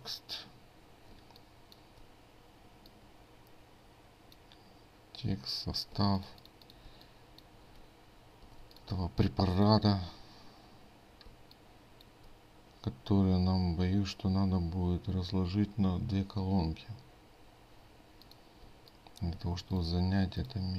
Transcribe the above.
Текст, состав этого препарата, который нам, боюсь, что надо будет разложить на 2 колонки для того, чтобы занять это место.